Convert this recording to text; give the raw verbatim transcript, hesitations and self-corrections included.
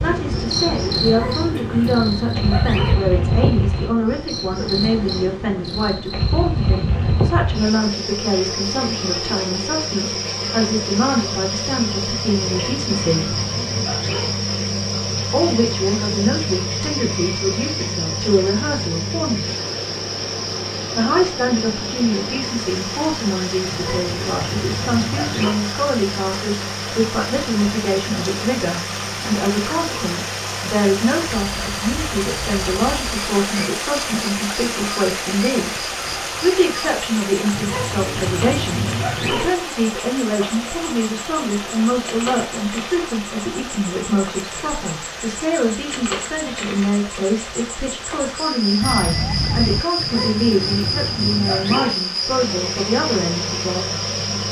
That is to say, we are prone to condone such an offence where its aim is the honorific one of enabling the offender's wife to perform for him such an amount of precarious consumption of time and substance as is demanded by the standard of pecuniary decency. All ritual has a notable tendency to reduce itself to a rehearsal of form. The high standard of pecuniary decency enforced among these superior classes is confused among the scholarly classes with but little mitigation of its rigour, and as a consequence, there is no class of the community that spends a larger proportion of its substance in conspicuous waste than these. With the exception of the instinct of self-preservation, the tendency to emulation is probably the strongest and most alert and persistent of the economic motives proper. The scale of decent expenditure in their case is pitched correspondingly high, and it consequently leaves an exceptionally narrow margin disposable for the other end of the plot.